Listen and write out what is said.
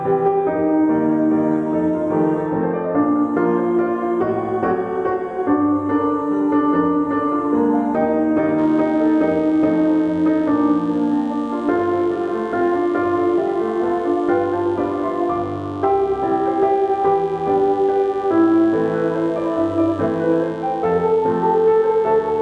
(no speech)